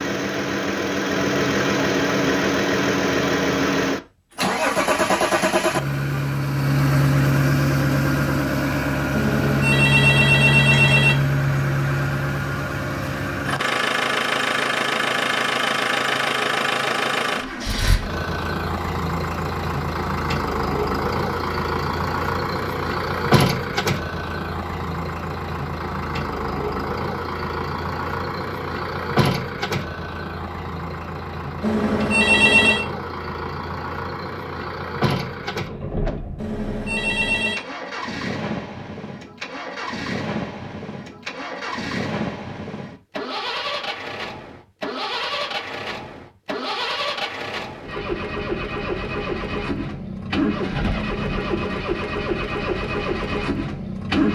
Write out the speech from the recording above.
(no speech)